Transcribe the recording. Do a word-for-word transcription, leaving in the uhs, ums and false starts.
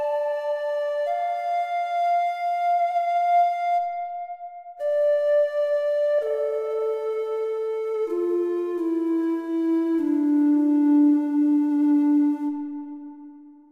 (no speech)